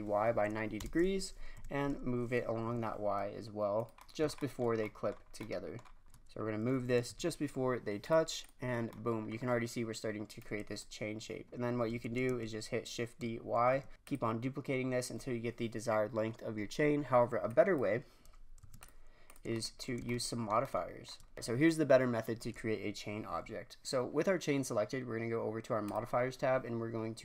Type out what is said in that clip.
y by 90 degrees and move it along that y as well, just before they clip together. So we're going to move this just before they touch, and boom, you can already see we're starting to create this chain shape. And then what you can do is just hit Shift D, Y, keep on duplicating this until you get the desired length of your chain. However, a better way is to use some modifiers. So here's the better method to create a chain object. So with our chain selected, we're going to go over to our modifiers tab, and we're going to